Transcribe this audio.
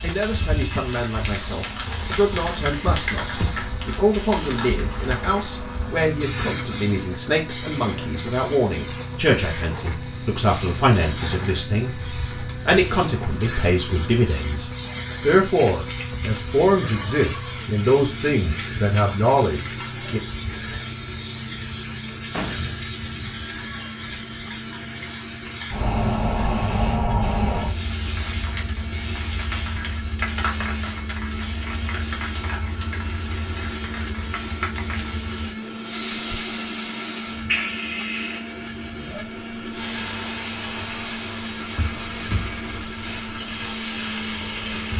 I noticed how you some man like myself should not and must not be called upon to live in a house where he is constantly meeting snakes and monkeys without warning. Church, I fancy, looks after the finances of this thing, and it consequently pays good dividends. Therefore, as forms exist in those things that have knowledge,